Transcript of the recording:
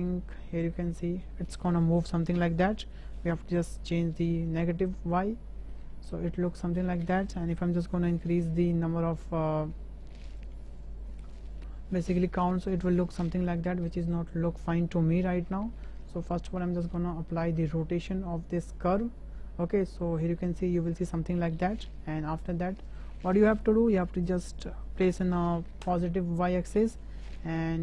Here you can see it's gonna move something like that. We have to just change the negative y, so it looks something like that. And if I'm just gonna increase the number of basically count, so it will look something like that, which is not look fine to me right now. So first of all, I'm just gonna apply the rotation of this curve. Okay, so here you can see, you will see something like that. And after that, what you have to do, you have to just place in a positive y axis and